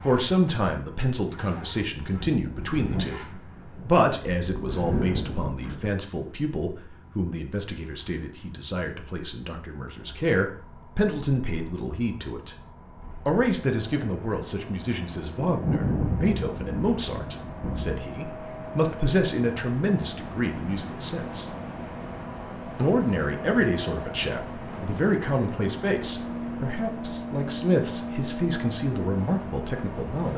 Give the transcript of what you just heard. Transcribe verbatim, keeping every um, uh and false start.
For some time, the penciled conversation continued between the two. But, as it was all based upon the fanciful pupil whom the investigator stated he desired to place in Doctor Mercer's care, Pendleton paid little heed to it. "A race that has given the world such musicians as Wagner, Beethoven, and Mozart," said he, "must possess in a tremendous degree the musical sense. An ordinary, everyday sort of a chap, with a very commonplace face. Perhaps, like Smith's, his face concealed a remarkable technical knowledge.